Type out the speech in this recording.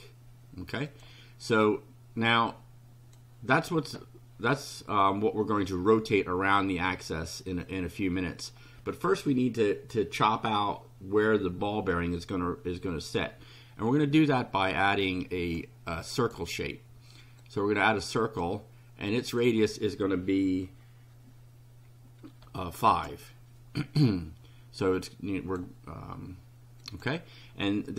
Okay, so now that's what we're going to rotate around the axis in a few minutes. But first, we need to chop out where the ball bearing is going to set, and we're going to do that by adding a circle shape. So we're going to add a circle, and its radius is going to be 5. So it's okay, and